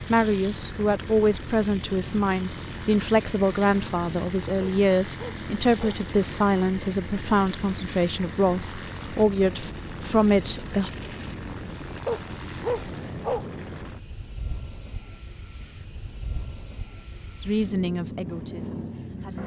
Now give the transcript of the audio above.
Marius, who had always present to his mind the inflexible grandfather of his early years, interpreted this silence as a profound concentration of wrath, augured from it reasoning of egotism.